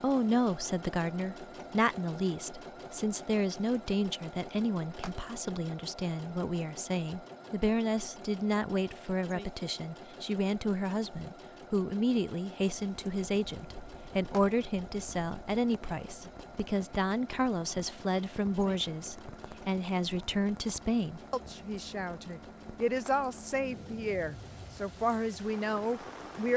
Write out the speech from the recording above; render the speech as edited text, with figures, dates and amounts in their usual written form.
"Oh no," said the gardener, "not in the least, since there is no danger that anyone can possibly understand what we are saying." The Baroness did not wait for a repetition. She ran to her husband, who immediately hastened to his agent, and ordered him to sell at any price, because Don Carlos has fled from Bourges, and has returned to Spain. "He shouted, "it is all safe here, so far as we know. We